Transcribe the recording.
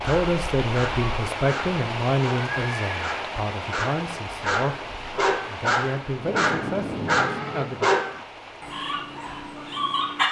Notice that you have been prospecting and mining in Arizona part of the time since the war, and that we have been very successful at the